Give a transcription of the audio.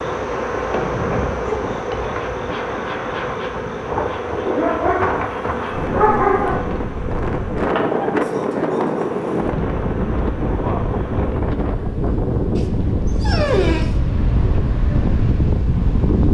(no speech)